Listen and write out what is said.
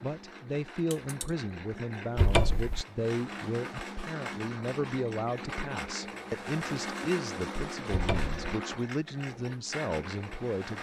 but they feel imprisoned within bounds which they will apparently never be allowed to pass. That interest is the principal means which religions themselves employ to